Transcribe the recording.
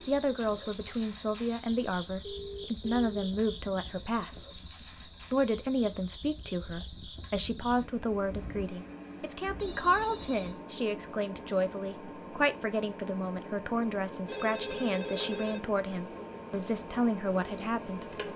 The other girls were between Sylvia and the arbor, and none of them moved to let her pass. Nor did any of them speak to her, as she paused with a word of greeting. "It's Captain Carlton!" she exclaimed joyfully, quite forgetting for the moment her torn dress and scratched hands as she ran toward him, resist telling her what had happened.